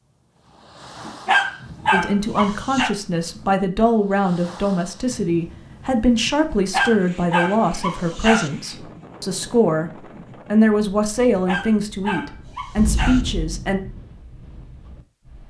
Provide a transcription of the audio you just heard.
into unconsciousness by the dull round of domesticity had been sharply stirred by the loss of her presence. A score, and there was wassail and things to eat, and speeches, and